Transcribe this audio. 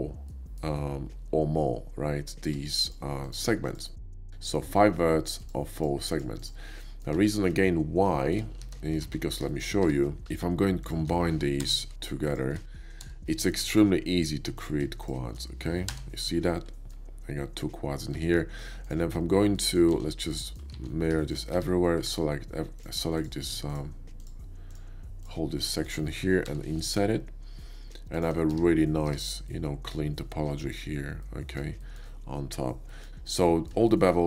or more, right? These segments. So 5 verts or 4 segments. The reason again why is because, let me show you, if I'm going to combine these together, it's extremely easy to create quads, okay? You see that? I got 2 quads in here, and then if I'm going to, let's just mirror this everywhere, select this hold this section here and inset it, and have a really nice, you know, clean topology here, okay, on top. So all the bevel